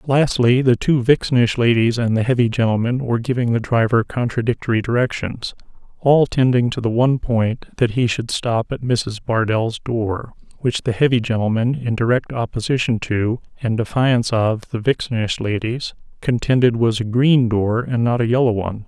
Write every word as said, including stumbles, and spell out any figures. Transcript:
Lastly, the two vixenish ladies and the heavy gentleman were giving the driver contradictory directions, all tending to the one point that he should stop at Missus Bardell's door, which the heavy gentleman, in direct opposition to and defiance of the vixenish ladies, contended was a green door and not a yellow one.